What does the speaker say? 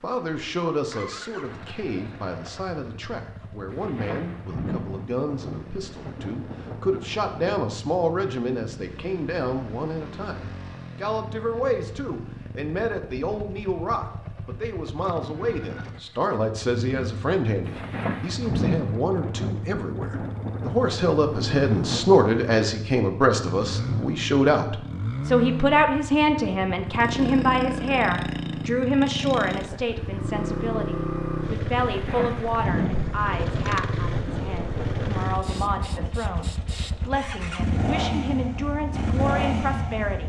Father showed us a sort of cave by the side of the track where one man, with a couple of guns and a pistol or two, could have shot down a small regiment as they came down one at a time. Galloped different ways too, and met at the old Needle Rock, but they was miles away then. Starlight says he has a friend handy. He seems to have one or two everywhere. The horse held up his head and snorted as he came abreast of us. We showed out. So he put out his hand to him and, catching him by his hair, drew him ashore in a state of insensibility, with belly full of water and eyes half out of his head, Marl the Mod to the throne, blessing him, wishing him endurance, glory, and prosperity.